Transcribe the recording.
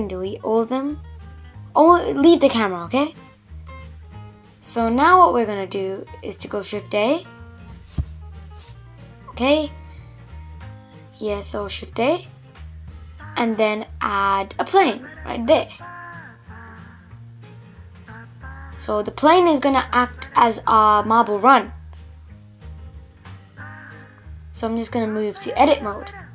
delete all of them. Oh, leave the camera, okay? So now what we're gonna do is to go Shift A. Okay. Yeah, so Shift A. And then add a plane right there. So the plane is gonna act as our marble run. So I'm just gonna move to edit mode.